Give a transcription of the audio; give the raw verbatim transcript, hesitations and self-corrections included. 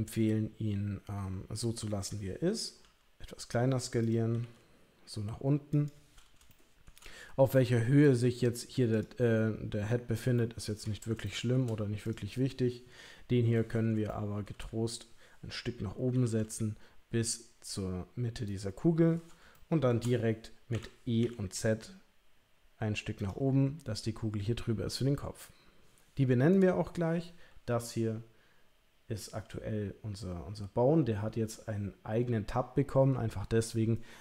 empfehlen, ihn ähm, so zu lassen, wie er ist. Etwas kleiner skalieren, so nach unten. Auf welcher Höhe sich jetzt hier der, äh, der Head befindet, ist jetzt nicht wirklich schlimm oder nicht wirklich wichtig. Den hier können wir aber getrost ein Stück nach oben setzen bis zur Mitte dieser Kugel und dann direkt mit E und Z ein Stück nach oben, dass die Kugel hier drüber ist für den Kopf. Die benennen wir auch gleich. Das hier ist aktuell unser, unser Bone. Der hat jetzt einen eigenen Tab bekommen, einfach deswegen,